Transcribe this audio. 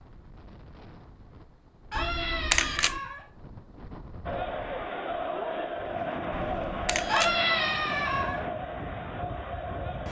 (no speech)